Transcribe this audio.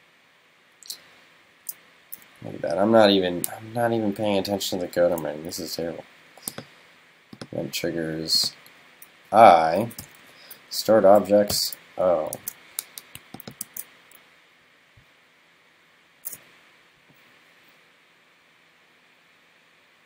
Look at that. I'm not even paying attention to the code I'm writing. This is terrible. Event triggers I. Stored objects O.